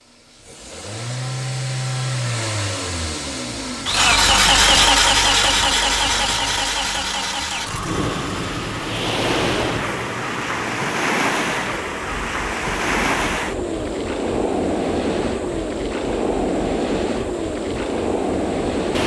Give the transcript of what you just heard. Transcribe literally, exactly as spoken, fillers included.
(no speech)